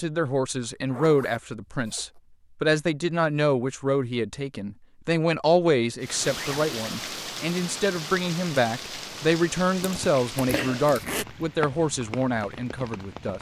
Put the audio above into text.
mounted their horses and rode after the prince. But as they did not know which road he had taken, they went all ways except the right one, and instead of bringing him back, they returned themselves when it grew dark, with their horses worn out and covered with dust.